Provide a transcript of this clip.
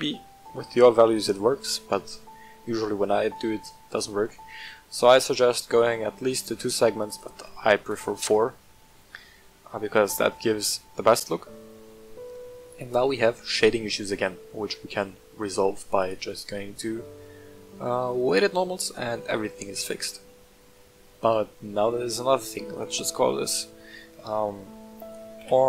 be with your values it works, but usually when I do it doesn't work. So I suggest going at least to 2 segments, but I prefer 4 because that gives the best look. And now we have shading issues again, which we can resolve by just going to weighted normals and everything is fixed. But now there's another thing, let's just call this